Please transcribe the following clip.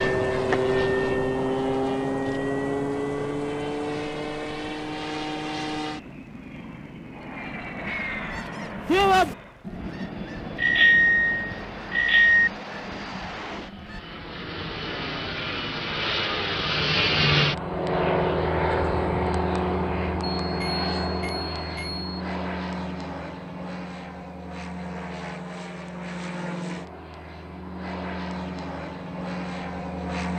(no speech)